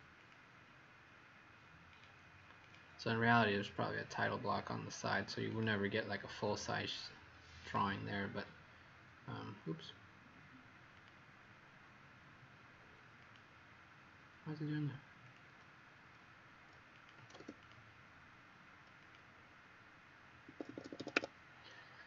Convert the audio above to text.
So in reality there's probably a title block on the side, so you will never get like a full-size drawing there, but oops. Why is it doing that?